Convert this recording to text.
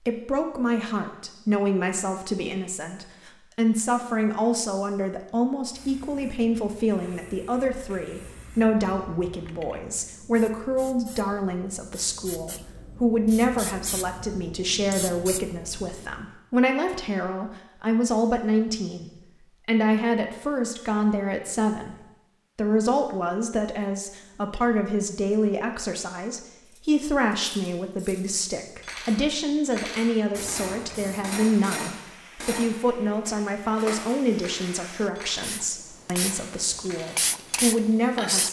It broke my heart, knowing myself to be innocent, and suffering also under the almost equally painful feeling that the other three, no doubt wicked boys, were the cruel darlings of the school, who would never have selected me to share their wickedness with them. When I left Harrow, I was all but 19, and I had at first gone there at 7. The result was that as a part of his daily exercise, he thrashed me with the big stick. Additions of any other sort there have been none. The few footnotes on my father's own editions are corrections of the school, who would never have